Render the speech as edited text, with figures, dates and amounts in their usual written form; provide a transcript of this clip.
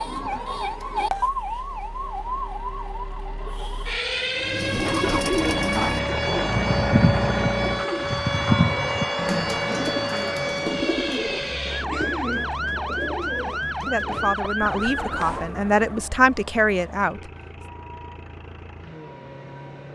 That the father would not leave the coffin and that it was time to carry it out.